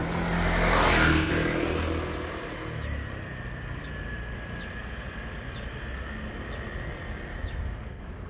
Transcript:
(no speech)